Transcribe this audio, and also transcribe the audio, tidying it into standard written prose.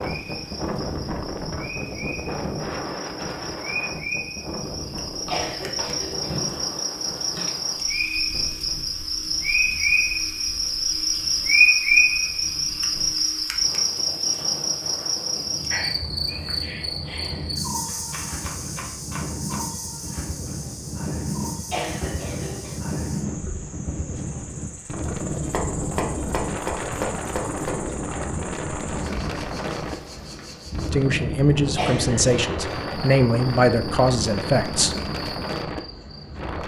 Distinguishing images from sensations, namely by their causes and effects.